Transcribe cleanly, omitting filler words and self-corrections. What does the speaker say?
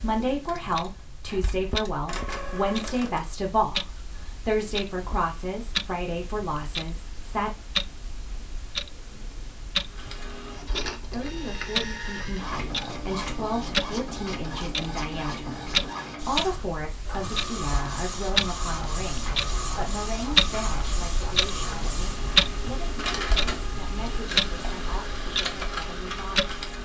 Monday for health, Tuesday for wealth, Wednesday best of all, Thursday for crosses, Friday for losses, Saturday 30 or 40 feet in height and 12 to 14 inches in diameter. All the forests of the Sierra are growing upon moraines, but moraines vanish like the glacier in the winter. Yet it is the case that messages are sent off to the different heavenly bodies.